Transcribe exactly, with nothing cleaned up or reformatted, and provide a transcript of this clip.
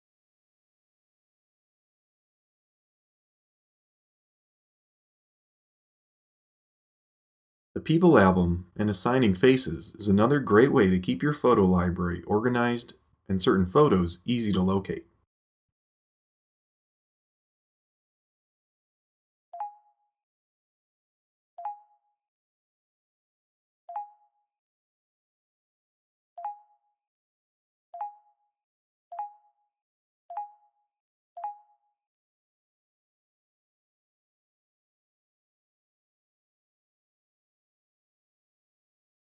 The People album and assigning faces is another great way to keep your photo library organized and certain photos easy to locate.